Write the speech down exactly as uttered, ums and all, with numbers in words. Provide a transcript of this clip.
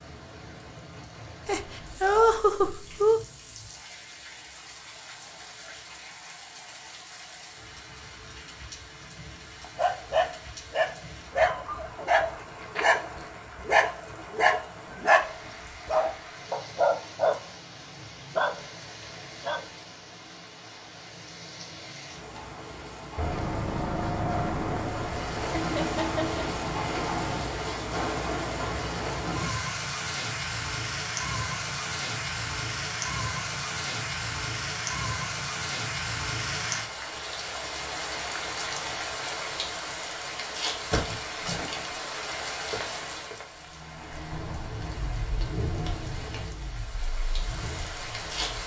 Oh.